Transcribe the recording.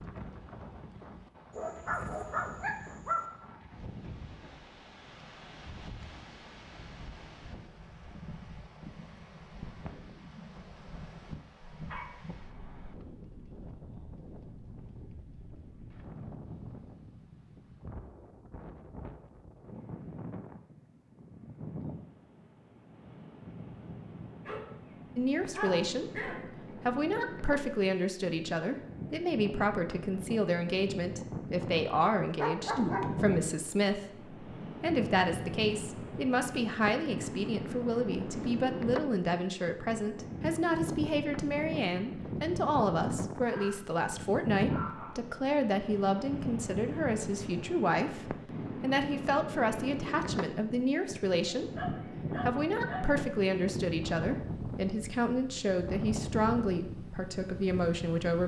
Nearest relation. Have we not perfectly understood each other? It may be proper to conceal their engagement, if they are engaged, from Mrs. Smith. And if that is the case, it must be highly expedient for Willoughby to be but little in Devonshire at present, as not his behaviour to Marianne, and to all of us, for at least the last fortnight, declared that he loved and considered her as his future wife, and that he felt for us the attachment of the nearest relation. Have we not perfectly understood each other? And his countenance showed that he strongly partook of the emotion which overpowered